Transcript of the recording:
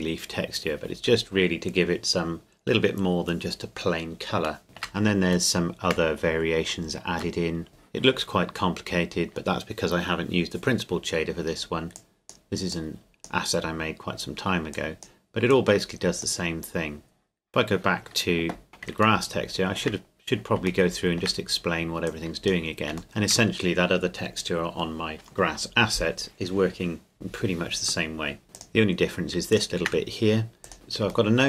leaf texture, but it's just really to give it some little bit more than just a plain colour. And then there's some other variations added in. It looks quite complicated, but that's because I haven't used the principled shader for this one. This is an asset I made quite some time ago, but it all basically does the same thing. If I go back to the grass texture, I should probably go through and just explain what everything's doing again. And essentially that other texture on my grass asset is working in pretty much the same way. The only difference is this little bit here. So I've got a node